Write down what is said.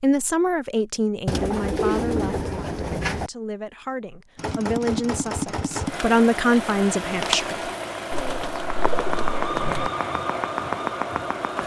In the summer of 1880, my father left London to live at Harding, a village in Sussex, but on the confines of Hampshire.